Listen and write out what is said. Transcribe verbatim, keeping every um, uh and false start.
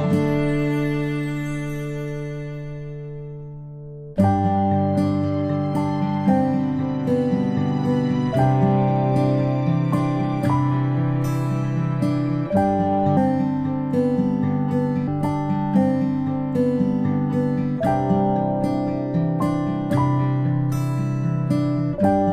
(no speech)